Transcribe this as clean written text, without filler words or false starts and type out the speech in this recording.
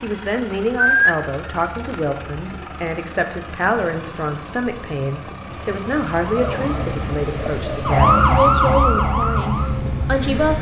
He was then leaning on his elbow, talking to Wilson, and except his pallor and strong stomach pains, there was now hardly a trace of his late approach to death. He was rolling, crying. Aren't you both